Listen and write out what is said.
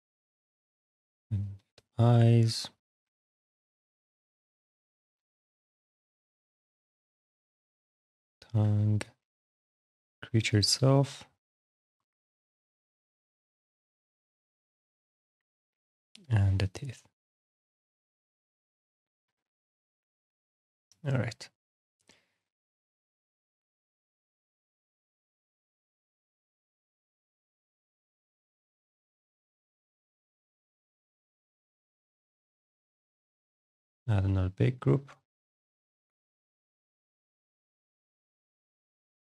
And eyes. Tongue. Creature itself. And the teeth. All right. Add another big group.